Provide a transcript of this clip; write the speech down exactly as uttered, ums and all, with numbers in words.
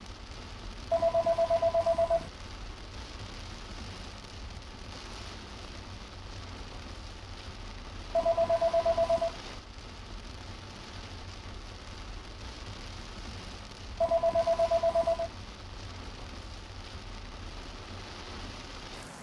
(no speech)